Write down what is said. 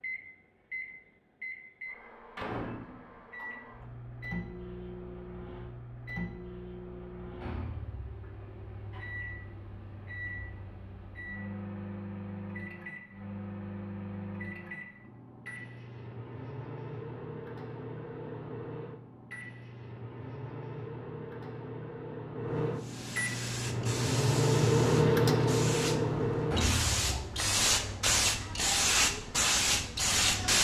(no speech)